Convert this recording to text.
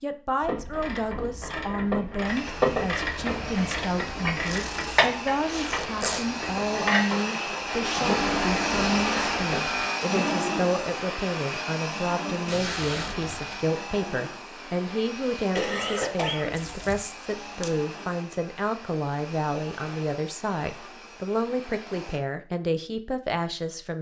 Yet bides Earl Douglas on the bent, as chieftain stout and good, as Valiant's captain all in need, the ship he firmly stood. It is as though it were painted on a Brobdingnagian piece of gilt paper, and he who dampens his finger and thrusts it through finds an alkali valley on the other side, the lonely prickly pear, and a heap of ashes from